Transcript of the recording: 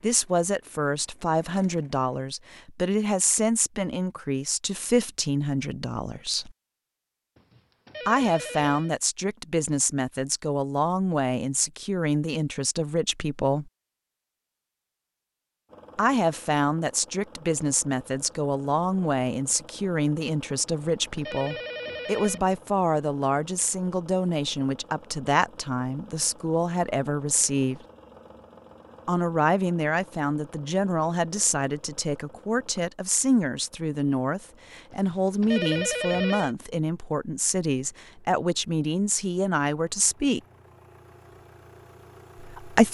This was at first $500, but it has since been increased to $1,500. I have found that strict business methods go a long way in securing the interest of rich people. I have found that strict business methods go a long way in securing the interest of rich people. It was by far the largest single donation which up to that time the school had ever received. On arriving there, I found that the general had decided to take a quartet of singers through the North and hold meetings for a month in important cities, at which meetings he and I were to speak.